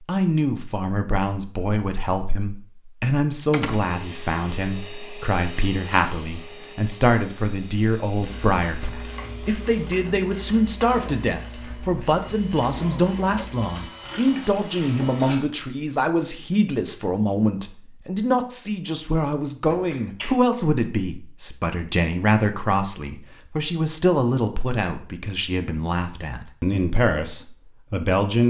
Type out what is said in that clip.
I knew Farmer Brown's boy would help him, and I'm so glad he found him," cried Peter happily, and started for the dear Old Briar-patch. "If they did, they would soon starve to death, for buds and blossoms don't last long. In dodging him among the trees I was heedless for a moment, and did not see just where I was going." "Who else would it be?" sputtered Jenny rather crossly, for she was still a little put out because she had been laughed at. In Paris, a Belgian